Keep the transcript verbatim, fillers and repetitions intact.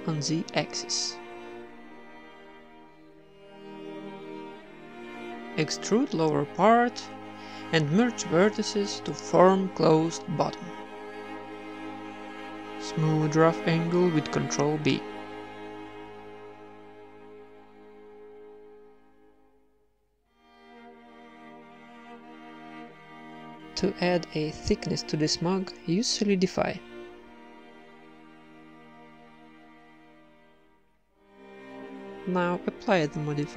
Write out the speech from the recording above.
on the axis. Extrude lower part and merge vertices to form closed bottom. Smooth rough angle with control B. To add a thickness to this mug, use Solidify. Now apply the modifier.